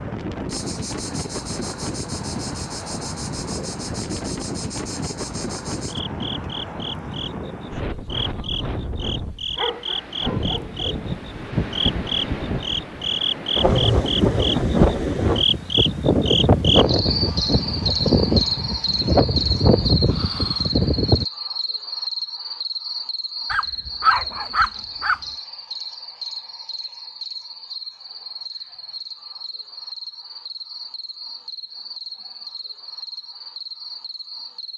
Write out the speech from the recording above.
(no speech)